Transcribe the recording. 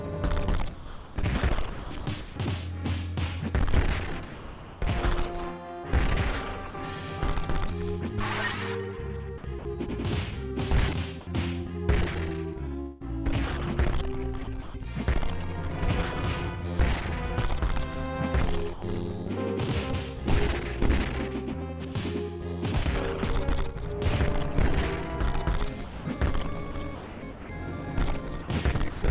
(no speech)